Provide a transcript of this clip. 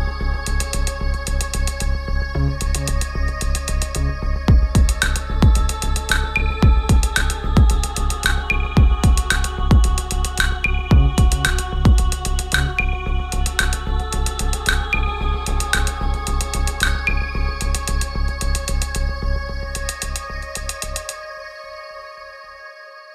(no speech)